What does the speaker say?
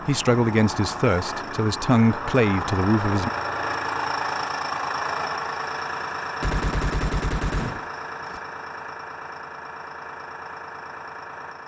He struggled against his thirst till his tongue clave to the roof of his mouth.